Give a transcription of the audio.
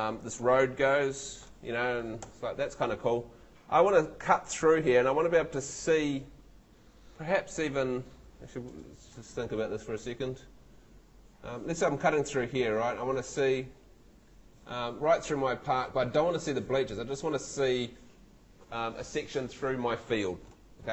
this road goes, you know, and it's like, that's kind of cool. I want to cut through here, and I want to be able to see, perhaps even, actually, let's just think about this for a second. Let's say I'm cutting through here, right? I want to see right through my part, but I don't want to see the bleachers. I just want to see a section through my field.